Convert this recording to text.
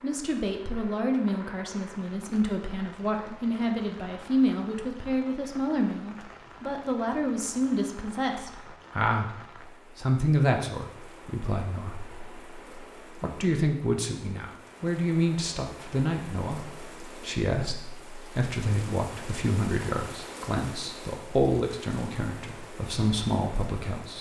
Mr. Bate put a large male Carcinus mutus into a pan of water, inhabited by a female which was paired with a smaller male, but the latter was soon dispossessed. Ah, something of that sort, replied Noah. What do you think would suit me now? Where do you mean to stop for the night, Noah? She asked, after they had walked a few hundred yards, glance the whole external character of some small public house.